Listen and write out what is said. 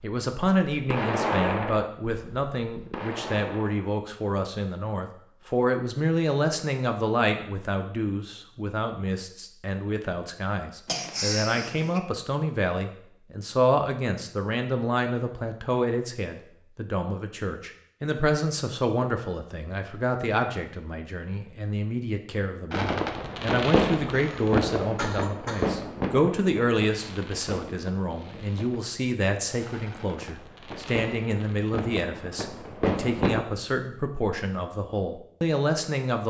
It was upon an evening in Spain, but with nothing which that word evokes for us in the north, for it was merely a lessening of the light without dews, without mists, and without skies, that I came up a stony valley and saw against the random line of the plateau at its head the dome of a church. In the presence of so wonderful a thing I forgot the object of my journey and the immediate care of the moment, and I went through the great doors that opened on the place. Go to the earliest of the basilicas in Rome and you will see that sacred enclosure standing in the middle of the edifice and taking up a certain proportion of the whole. A lessening of the